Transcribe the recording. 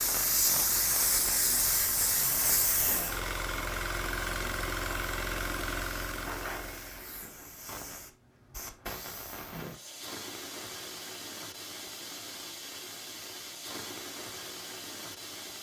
(no speech)